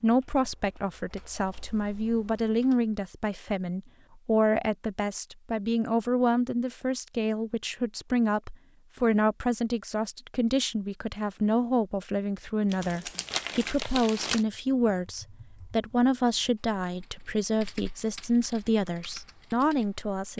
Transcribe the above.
no prospect offered itself to my view but a lingering death by famine, or at the best by being overwhelmed in the first gale which should spring up, for in our present exhausted condition we could have no hope of living through another. He proposed in a few words that one of us should die to preserve the existence of the others. Nodding to us